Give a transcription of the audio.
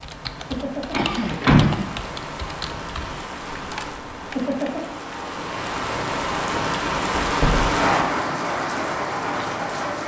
(no speech)